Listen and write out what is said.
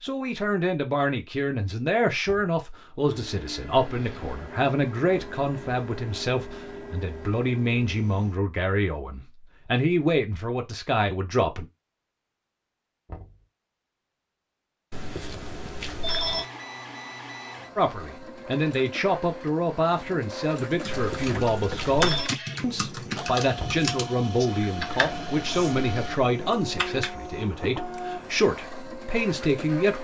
So we turned into Barney Kiernan's, and there, sure enough, was the citizen, up in the corner, having a great confab with himself and that bloody mangy mongrel Garryowen, and he waiting for what the sky would drop. Properly, and then they'd chop up the rope after and sell the bits for a few bob of skulls by that gentle Rumbolian cough which so many have tried unsuccessfully to imitate. Short, painstaking, yet